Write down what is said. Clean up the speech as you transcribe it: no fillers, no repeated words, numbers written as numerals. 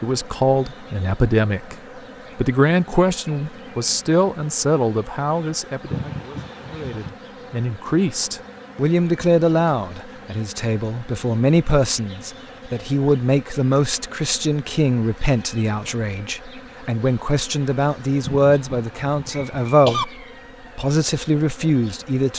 It was called an epidemic. But the grand question was still unsettled of how this epidemic was generated and increased. William declared aloud at his table before many persons that he would make the most Christian king repent the outrage, and when questioned about these words by the Count of Avaux, positively refused either